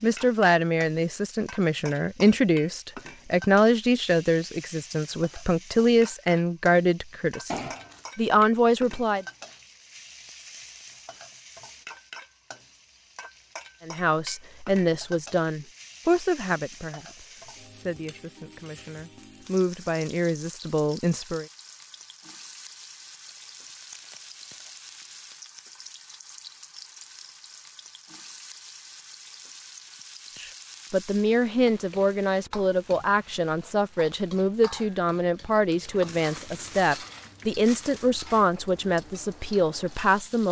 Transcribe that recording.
Mr. Vladimir and the Assistant Commissioner, introduced, acknowledged each other's existence with punctilious and guarded courtesy. The envoys replied, "And house," and this was done. "Force of habit, perhaps," said the Assistant Commissioner, moved by an irresistible inspiration. But the mere hint of organized political action on suffrage had moved the two dominant parties to advance a step. The instant response which met this appeal surpassed the